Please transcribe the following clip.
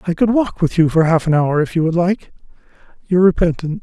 I could walk with you for half an hour if you would like. Your repentant